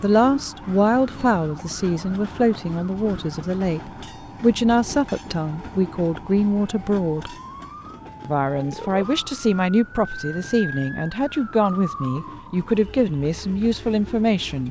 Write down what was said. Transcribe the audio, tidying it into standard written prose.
The last wild fowl of the season were floating on the waters of the lake, which in our Suffolk tongue we called Greenwater Broad. Varens, for I wished to see my new property this evening, and had you gone with me you could have given me some useful information.